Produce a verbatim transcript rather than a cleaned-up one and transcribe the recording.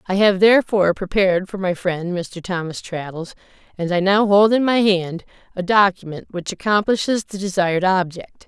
I have therefore prepared for my friend Mister Thomas Traddles, and I now hold in my hand a document which accomplishes the desired object.